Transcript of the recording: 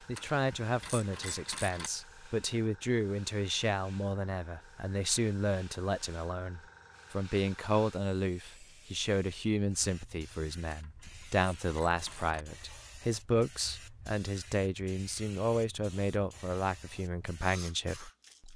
They tried to have fun at his expense, but he withdrew into his shell more than ever, and they soon learned to let him alone. From being cold and aloof, he showed a human sympathy for his men, down to the last private. His books and his daydreams seemed always to have made up for a lack of human companionship.